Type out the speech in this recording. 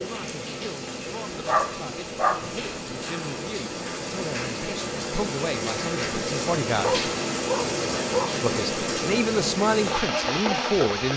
Pulled away by some of the prince's bodyguards. And even the smiling prince leaned forward in